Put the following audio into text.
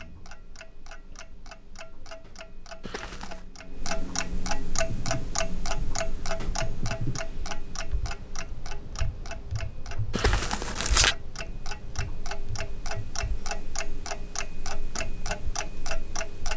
(no speech)